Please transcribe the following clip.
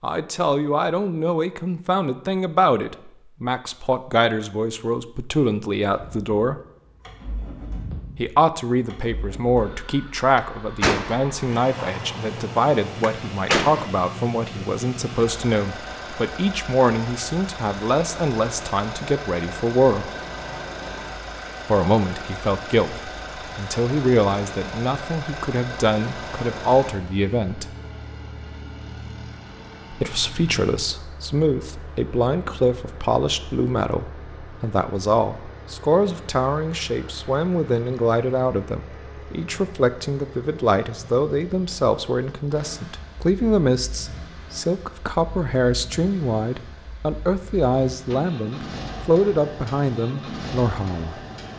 "I tell you, I don't know a confounded thing about it." Max Potgeider's voice rose petulantly out the door. He ought to read the papers more to keep track of the advancing knife edge that divided what he might talk about from what he wasn't supposed to know, but each morning he seemed to have less and less time to get ready for work. For a moment he felt guilt, until he realized that nothing he could have done could have altered the event. It was featureless, smooth, a blind cliff of polished blue metal, and that was all. Scores of towering shapes swam within and glided out of them, each reflecting the vivid light as though they themselves were incandescent. Cleaving the mists, silk of copper hair streaming wide, unearthly eyes lambent, floated up behind them, Norhala.